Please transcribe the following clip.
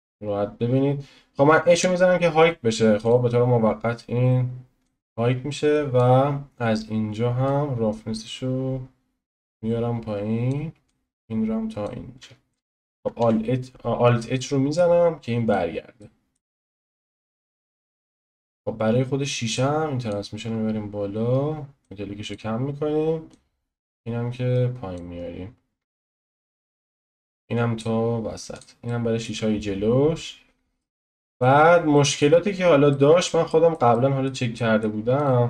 راحت ببینید. خب من اشو میزنم که هایت بشه. خب به طور موقت این هایت میشه و از اینجا هم رافنسشو میارم پایین، این رو هم تا اینجا. خب آلت اچ رو میزنم که این برگرده. خب برای خود شیشه هم این ترانسمیشن رو میبریم بالا، متلیکش رو کم میکنیم، این هم که پایین میاریم، این هم تا وسط، این هم برای شیشه های جلوش. بعد مشکلاتی که حالا داشت من خودم قبلا حالا چک کرده بودم،